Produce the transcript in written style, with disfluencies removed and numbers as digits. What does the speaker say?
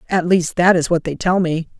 At least that is what they tell me.